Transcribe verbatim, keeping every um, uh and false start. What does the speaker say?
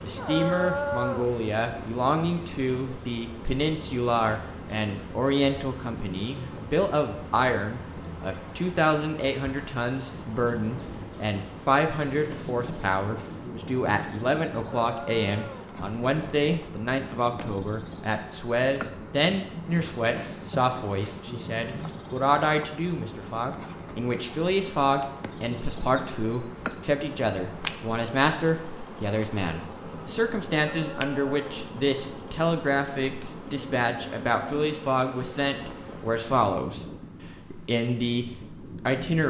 Steamer Mongolia, belonging to the Peninsular and Oriental Company, built of iron, of two thousand eight hundred tons burden and five hundred horsepower, was due at eleven o'clock a m on Wednesday, the ninth of October, at Suez, then near Swett. Soft voice, she said, "What ought I to do, Mister Fogg?" In which Phileas Fogg and Passepartout accept each other. One is master, the other is man. The circumstances under which this telegraphic dispatch about Phileas Fogg was sent were as follows. In the itinerary